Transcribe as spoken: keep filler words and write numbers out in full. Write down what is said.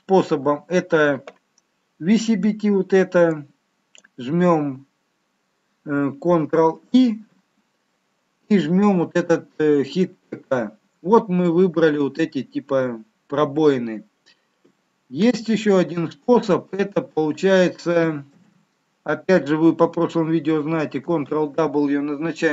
способом. Это ви си би ти, вот это. Жмем контрол-И и жмем вот этот хит ПК. Вот мы выбрали вот эти типа пробоины. Есть еще один способ. Это получается, опять же, вы по прошлому видео знаете, контрол-дабл ю назначаем